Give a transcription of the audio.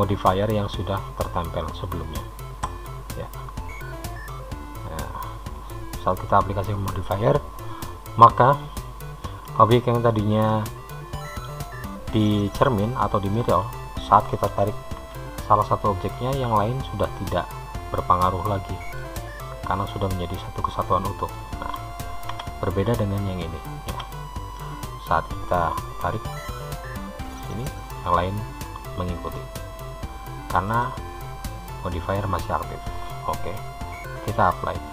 modifier yang sudah tertempel sebelumnya ya. Nah, saat kita aplikasi modifier, maka objek yang tadinya di cermin atau di mirror, saat kita tarik salah satu objeknya, yang lain sudah tidak berpengaruh lagi karena sudah menjadi satu kesatuan utuh. Nah, berbeda dengan yang ini ya. Saat kita tarik sini, yang lain mengikuti karena modifier masih aktif. Oke, kita apply.